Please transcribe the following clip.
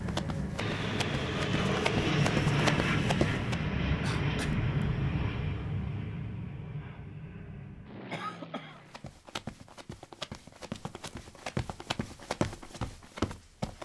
(no speech)